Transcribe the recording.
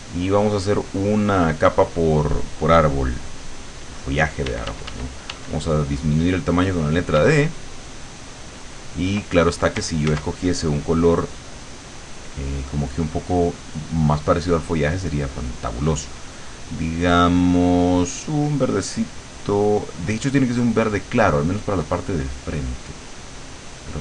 y vamos a hacer una capa por árbol, follaje de árbol, ¿no? Vamos a disminuir el tamaño con la letra D. Y claro está que si yo escogiese un color como que un poco más parecido al follaje sería fantabuloso. Digamos un verdecito, de hecho tiene que ser un verde claro, al menos para la parte del frente.